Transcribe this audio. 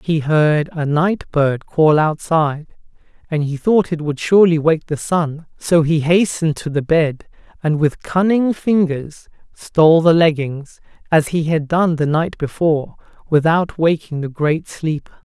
He heard a night bird call outside, and he thought it would surely wake the sun, so he hastened to the bed, and with cunning fingers stole the leggings, as he had done the night before, without waking the great sleeper.